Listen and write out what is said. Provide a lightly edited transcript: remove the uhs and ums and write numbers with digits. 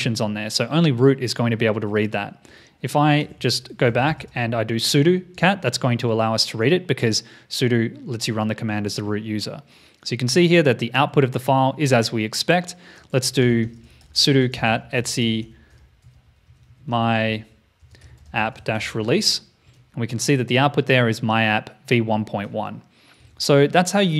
on there. So only root is going to be able to read that. If I just go back and I do sudo cat, that's going to allow us to read it because sudo lets you run the command as the root user. So you can see here that the output of the file is as we expect. Let's do sudo cat etc my app-release. And we can see that the output there is my app v1.1. So that's how you